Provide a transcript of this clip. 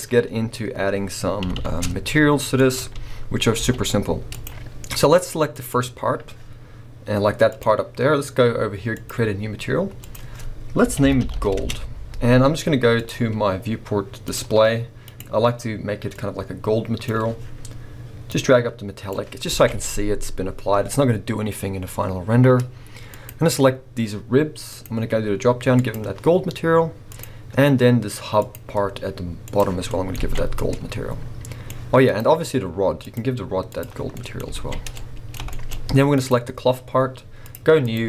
Let's get into adding some materials to this, which are super simple. So let's select the first part, and like that part up there, let's go over here, create a new material. Let's name it gold. And I'm just going to go to my viewport display. I like to make it kind of like a gold material. Just drag up the metallic, just so I can see it's been applied. It's not going to do anything in the final render. I'm going to select these ribs. I'm going to go to the drop down, give them that gold material. And then this hub part at the bottom as well, I'm going to give it that gold material. Oh yeah, and obviously the rod. You can give the rod that gold material as well. Then we're going to select the cloth part, go new,